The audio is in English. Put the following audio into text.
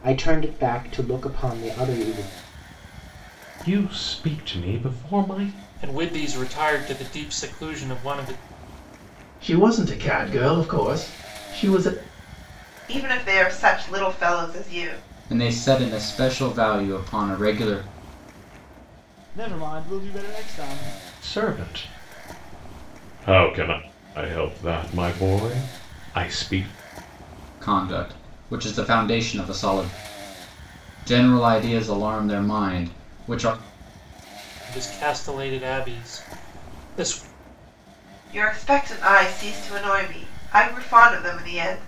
I turned it back to look upon the other evening. You speak to me before my... And with these retired to the deep seclusion of one of the... She wasn't a cat girl, of course. She was a... Even if they are such little fellows as you. And they set an especial value upon a regular... Never mind, we'll do better next time. Servant. How can I help that, my boy? I speak... Conduct, which is the foundation of a solid... General ideas alarm their mind, which are... His castellated abbeys. This... Your expectant eyes ceased to annoy me. I grew fond of them in the end.